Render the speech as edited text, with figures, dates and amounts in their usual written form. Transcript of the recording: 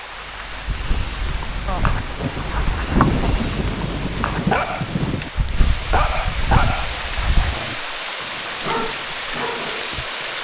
(no speech)